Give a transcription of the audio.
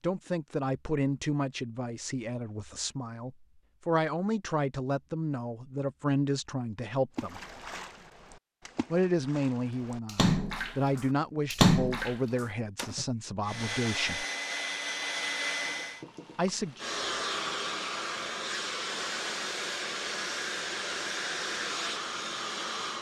Don't think that I put in too much advice," he added with a smile, "for I only try to let them know that a friend is trying to help them. But it is mainly," he went on, "that I do not wish to hold over their heads a sense of obligation. I suggest